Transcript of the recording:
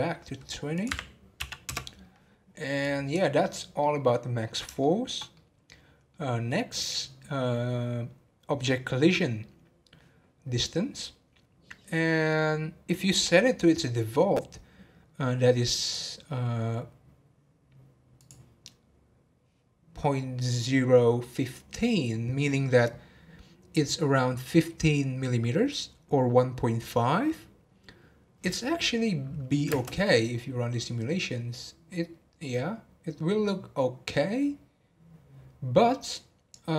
back to 20. And yeah, that's all about the max force. Next, object collision distance. And if you set it to its default, that is 0.015, meaning that it's around 15 millimeters or 1.5. It's actually be okay if you run the simulations. It will look okay, but